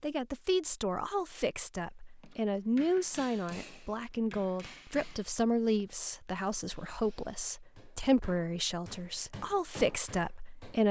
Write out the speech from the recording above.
They got the feed store all fixed up, and a new sign on it, black and gold, dripped of summer leaves. The houses were hopeless. Temporary shelters, all fixed up.